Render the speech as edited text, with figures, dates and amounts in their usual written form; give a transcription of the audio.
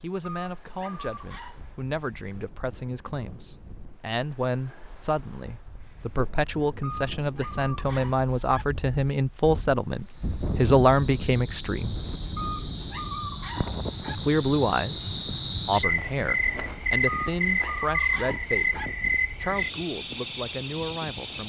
He was a man of calm judgment who never dreamed of pressing his claims. And when, suddenly, the perpetual concession of the San Tome mine was offered to him in full settlement, his alarm became extreme. Clear blue eyes, auburn hair, and a thin, fresh red face, Charles Gould looked like a new arrival from